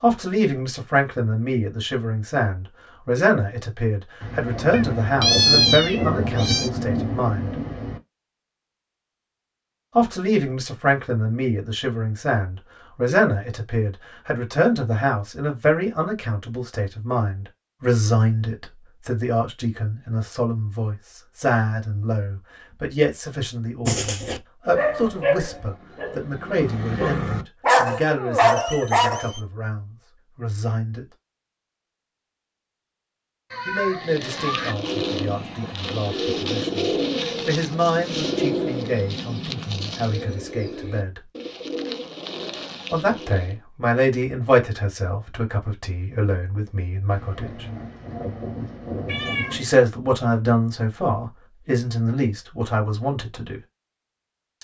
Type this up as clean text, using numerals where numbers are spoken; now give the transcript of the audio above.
After leaving Mr. Franklin and me at the Shivering Sand, Rosanna, it appeared, had returned to the house in a very unaccountable state of mind. After leaving Mr. Franklin and me at the Shivering Sand, Rosanna, it appeared, had returned to the house in a very unaccountable state of mind. "Resigned it," said the Archdeacon in a solemn voice, sad and low, but yet sufficiently audible, a sort of whisper that Macready would have envied, and the galleries had applauded with a couple of rounds. "Resigned it." He made no distinct answer to the Archdeacon's last proposition, for his mind was chiefly engaged on thinking how he could escape to bed. On that day, my lady invited herself to a cup of tea alone with me in my cottage. She says that what I have done so far isn't in the least what I was wanted to do.